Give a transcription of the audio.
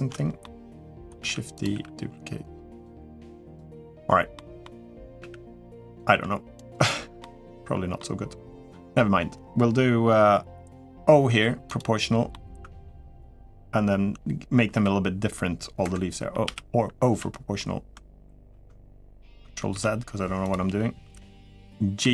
something. Shift D, duplicate. All right. I don't know. Probably not so good. Never mind. We'll do O here, proportional, and then make them a little bit different, all the leaves there. Or O for proportional. Control Z, because I don't know what I'm doing. G